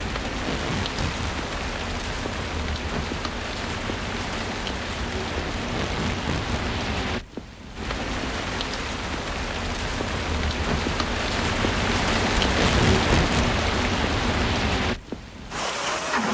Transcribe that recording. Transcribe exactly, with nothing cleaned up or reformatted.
(no speech)